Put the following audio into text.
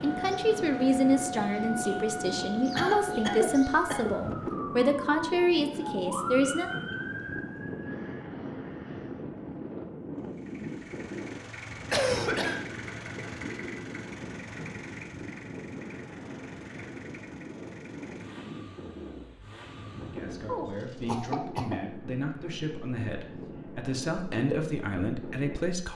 In countries where reason is stronger than superstition, we almost think this impossible. Where the contrary is the case, there is no... Guests got aware of being drunk and mad. They knocked their ship on the head. At the south end of the island, at a place called